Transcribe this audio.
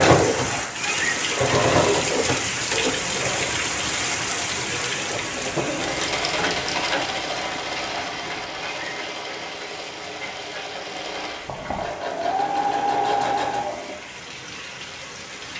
(no speech)